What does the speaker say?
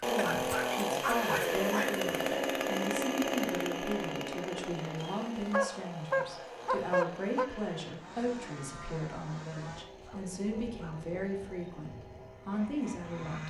Strangers. To our great pleasure, oak trees appeared on the village, and soon became very frequent. On these I remarked